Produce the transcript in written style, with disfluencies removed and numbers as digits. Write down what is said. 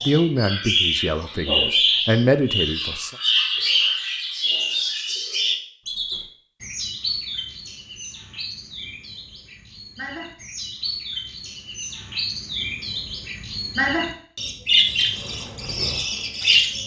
The old man bit his yellow fingers and meditated for some. Bye-bye.